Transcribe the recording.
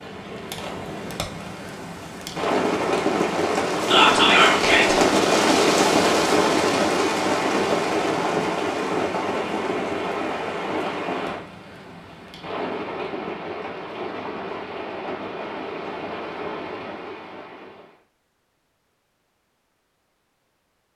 (no speech)